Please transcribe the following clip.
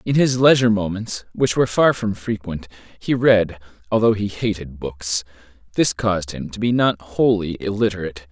In his leisure moments, which were far from frequent, he read, although he hated books. This caused him to be not wholly illiterate.